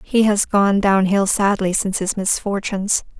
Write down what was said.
He has gone downhill sadly since his misfortunes.